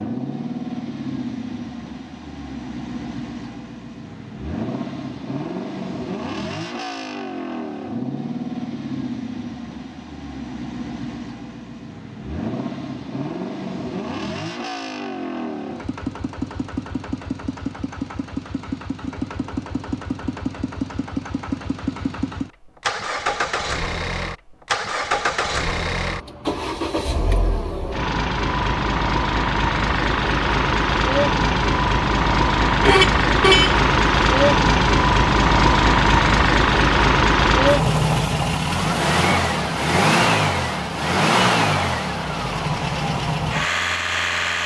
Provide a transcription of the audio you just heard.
(no speech)